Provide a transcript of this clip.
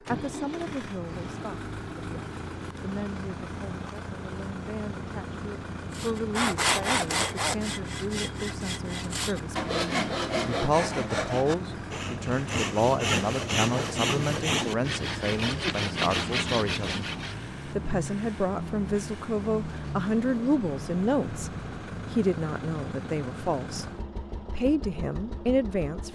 At the summit of the hill they stopped for the breath. The men who had performed death on the lone band attached to it were relieved by others as the campers blew up their sensors and service began. Repulsed at the polls, he turned to the law as another channel supplementing forensic failings by his artful storytelling. The peasant had brought from Vizilkovo 100 rubles in notes. He did not know that they were false. Paid to him in advance